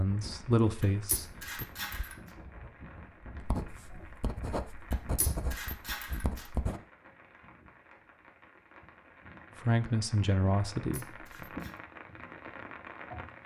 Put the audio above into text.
Little face. Frankness and generosity.